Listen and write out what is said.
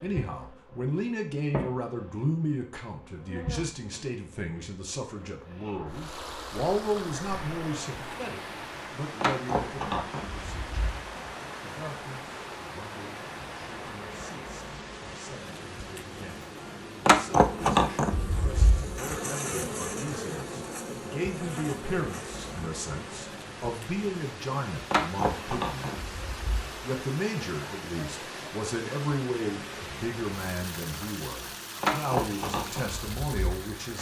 Anyhow, when Lena gave a rather gloomy account of the existing state of things in the suffragette world, Waldo was not merely sympathetic, but ready to acknowledge the darkness, ceased by 1788 again. The self-possession gave him the appearance, in a sense, of being a giant among pygmies. Yet the Major, at least, was in every way a bigger man than he was. Now he was a testimonial which his